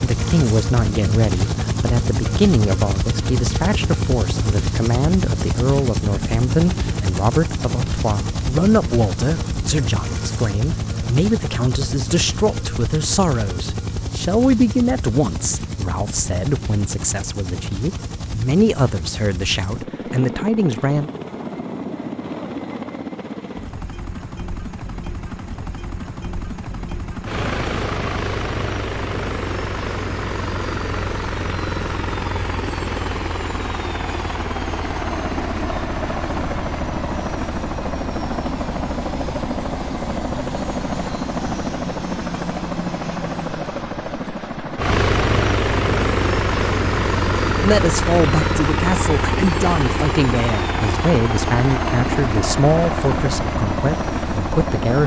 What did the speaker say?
The king was not yet ready, but at the beginning of August he dispatched a force under the command of the Earl of Northampton and Robert of Artois. "Run up, Walter," Sir John exclaimed. "Maybe the Countess is distraught with her sorrows." "Shall we begin at once?" Ralph said when success was achieved. Many others heard the shout, and the tidings ran. "Let us fall back to the castle and die fighting there." This way, the Spaniard captured the small fortress of Conquet and put the garrison